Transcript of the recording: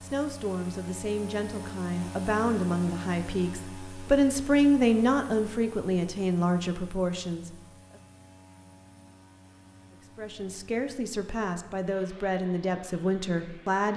Snowstorms of the same gentle kind abound among the high peaks, but in spring they not unfrequently attain larger proportions. Expressions scarcely surpassed by those bred in the depths of winter, clad